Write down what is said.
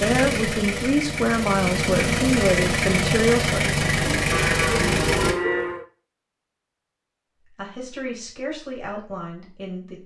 There, within 3 square miles were accumulated the material sites. A history scarcely outlined in the